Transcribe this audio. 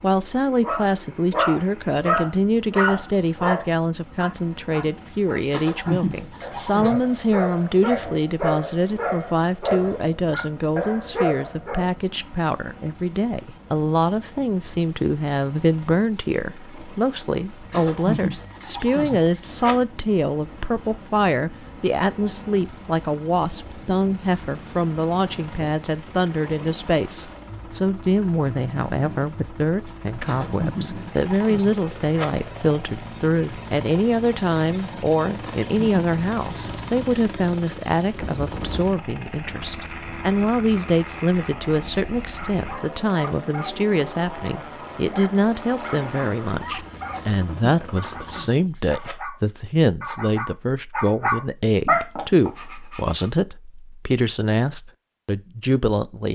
While Sally placidly chewed her cud and continued to give a steady 5 gallons of concentrated fury at each milking, Solomon's harem dutifully deposited from 5 to a dozen golden spheres of packaged powder every day. A lot of things seem to have been burned here, mostly old letters. Spewing a solid tail of purple fire, the Atlas leaped like a wasp-stung heifer from the launching pads and thundered into space. So dim were they, however, with dirt and cobwebs, that very little daylight filtered through. At any other time, or in any other house, they would have found this attic of absorbing interest. And while these dates limited to a certain extent the time of the mysterious happening, it did not help them very much. And that was the same day that the hens laid the first golden egg, too, wasn't it? Peterson asked, jubilantly.